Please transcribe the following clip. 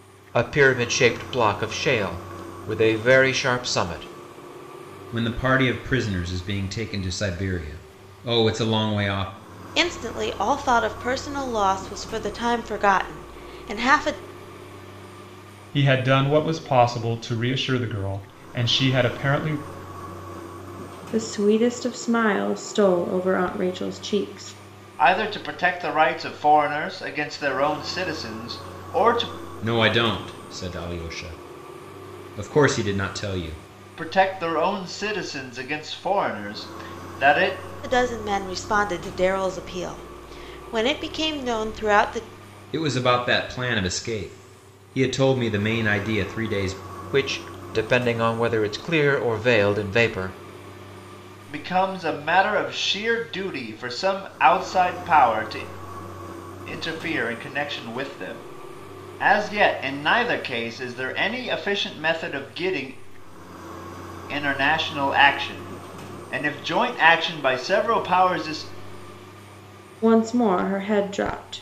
a pyramid-shaped block of shale with a very sharp summit. When the party of prisoners is being taken to Siberia. Oh, it's a long way off. Instantly, all thought of personal loss was for the time forgotten, and He had done what was possible to reassure the girl, and she had apparently... The sweetest of smiles stole over Aunt Rachel's cheeks. Either to protect the rights of foreigners against their own citizens, or to... No, I don't, said Alyosha. Of course he did not tell you. Protect their own citizens against foreigners, that it... A dozen men responded to Daryl's appeal. When it became known throughout the... It was about that plan of escape. He had told me the main idea 3 days... Which, depending on whether it's clear or veiled in vapor... becomes a matter of sheer duty for some outside power to interfere in connection with them. As yet, in neither case is there any efficient method of getting international action, and if joint action by several powers is... Once more her head dropped.